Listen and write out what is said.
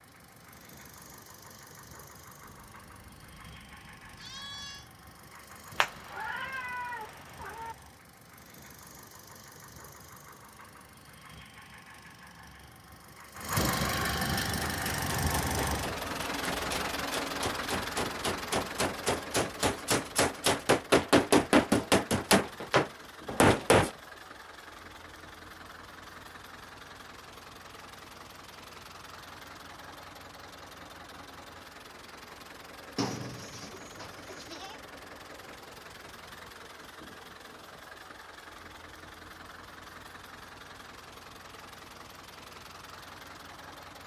(no speech)